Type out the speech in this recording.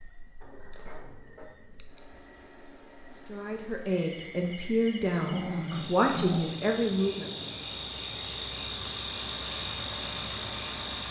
Dried her eggs and peered down, watching his every movement.